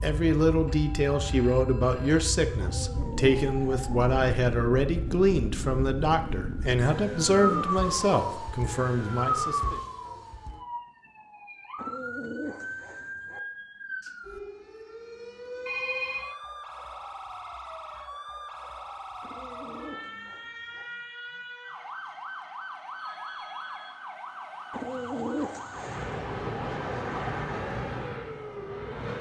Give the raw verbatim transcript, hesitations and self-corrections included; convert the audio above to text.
every little detail she wrote about your sickness, taken with what I had already gleaned from the doctor and had observed myself, confirmed my suspicion.